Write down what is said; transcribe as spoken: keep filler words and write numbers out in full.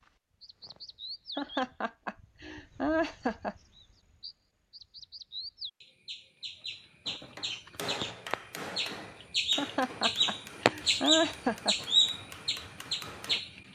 (no speech)